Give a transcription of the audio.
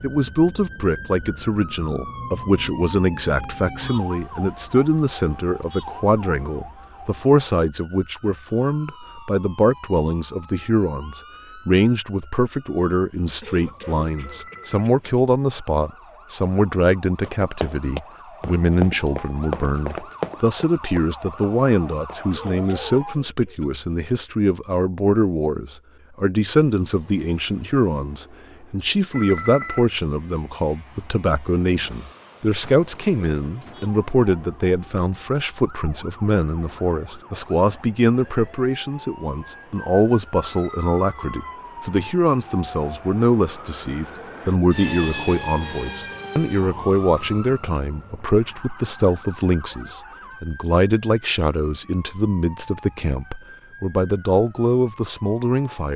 It was built of brick like its original, of which it was an exact facsimile, and it stood in the center of a quadrangle, the four sides of which were formed by the bark dwellings of the Hurons, ranged with perfect order in straight lines. Some were killed on the spot, some were dragged into captivity, women and children were burned. Thus it appears that the Wyandots, whose name is so conspicuous in the history of our border wars, are descendants of the ancient Hurons, and chiefly of that portion of them called the Tobacco Nation. Their scouts came in and reported that they had found fresh footprints of men in the forest. The squaws began their preparations at once, and all was bustle and alacrity, for the Hurons themselves were no less deceived than were the Iroquois envoys. An Iroquois, watching their time, approached with the stealth of lynxes, and glided like shadows into the midst of the camp, where by the dull glow of the smoldering fire